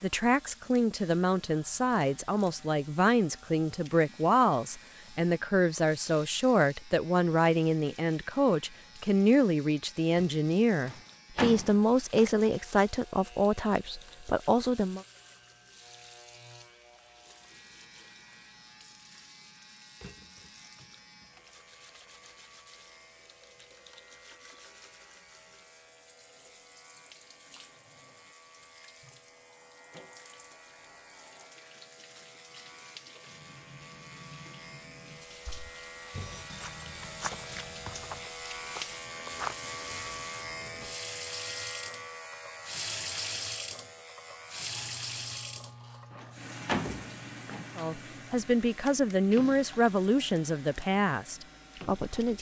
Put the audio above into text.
The tracks cling to the mountain sides almost like vines cling to brick walls, and the curves are so short that one riding in the end coach can nearly reach the engineer. He is the most easily excited of all types, but also the most... has been because of the numerous revolutions of the past. Opportunity